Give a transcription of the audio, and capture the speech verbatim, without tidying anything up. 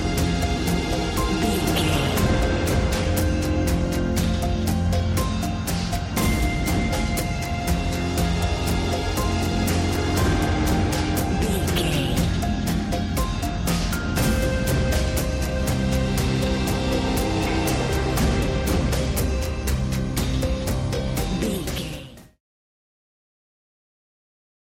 (no speech)